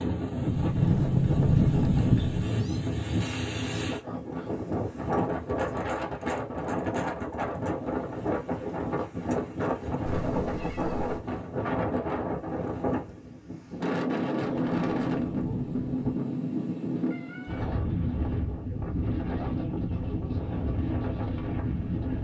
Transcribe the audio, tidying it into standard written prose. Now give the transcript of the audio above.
(no speech)